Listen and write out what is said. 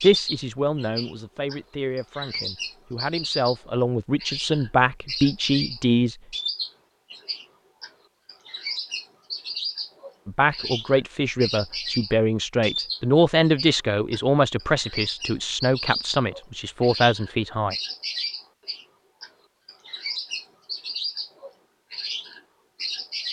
This, it is well known, was a favourite theory of Franklin, who had himself, along with Richardson, Bach, Beechey, Dees, Bach or Great Fish River to Bering Strait. The north end of Disko is almost a precipice to its snow-capped summit, which is 4,000 feet high.